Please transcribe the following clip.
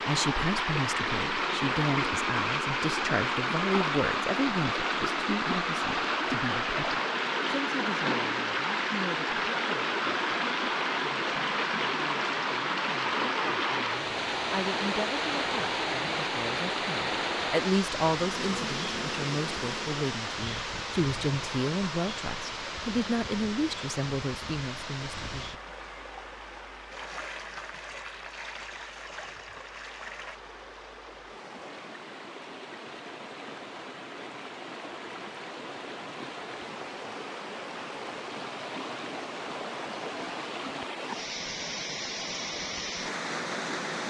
As she passed by Mr. Pig, she damned his eyes and discharged a volley of words, every one of which was too indecent to be repeated. Since he was no I will endeavor to recollect them as well as I can, at least all those incidents which are most worth relating to you. She was genteel and well-dressed, and did not in the least resemble those females whom Mr. Pig.